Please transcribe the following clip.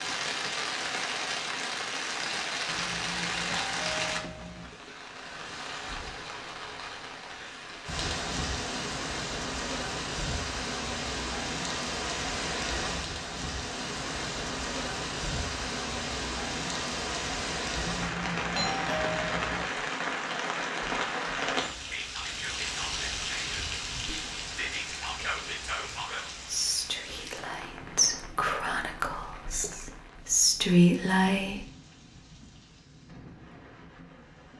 Streetlight Chronicles. Streetlight